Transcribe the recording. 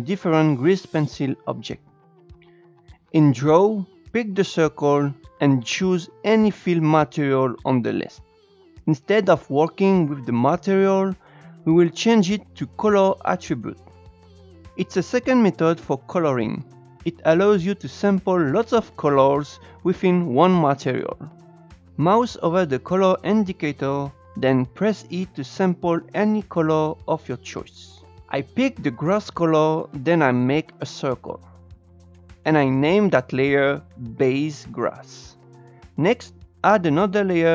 different grease pencil object. In Draw, pick the circle and choose any fill material on the list. Instead of working with the material, we will change it to color attribute. It's a second method for coloring. It allows you to sample lots of colors within one material. Mouse over the color indicator, then press E to sample any color of your choice. I pick the grass color, then I make a circle. And I name that layer Base Grass. Next, add another layer